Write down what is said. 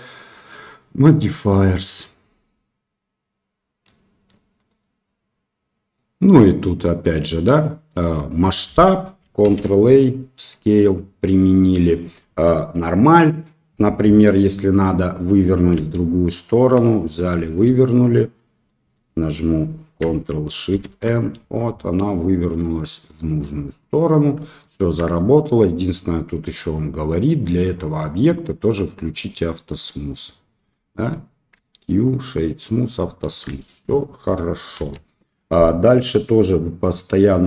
Modifiers. Ну и тут опять же, да, масштаб, Ctrl-A, Scale применили, нормаль, например, если надо вывернуть в другую сторону, взяли, вывернули, нажму Ctrl-Shift-N, вот она вывернулась в нужную сторону, все заработало. Единственное, тут еще он говорит, для этого объекта тоже включите автосмус, да? Q, Shade Smooth, автосмус, все хорошо. Дальше тоже вы постоянно